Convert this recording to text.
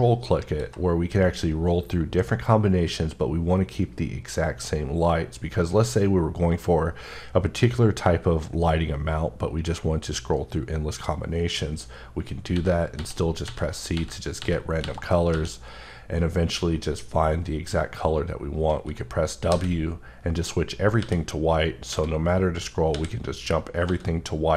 click it where we can actually roll through different combinations, but we want to keep the exact same lights, because let's say we were going for a particular type of lighting amount, but we just want to scroll through endless combinations. We can do that and still just press C to just get random colors and eventually just find the exact color that we want. We could press W and just switch everything to white, so no matter the scroll we can just jump everything to white.